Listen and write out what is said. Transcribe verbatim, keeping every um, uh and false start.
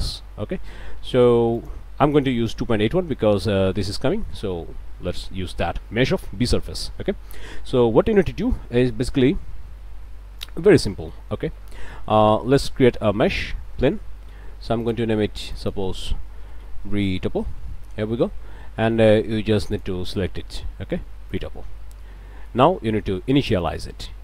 Okay, so I'm going to use two point eight one because uh, this is coming, so let's use that mesh of B surface. Okay, so what you need to do is basically very simple. Okay, uh, let's create a mesh plane. So I'm going to name it, suppose, retopo. Here we go, and uh, you just need to select it. Okay, retopo. Now you need to initialize it.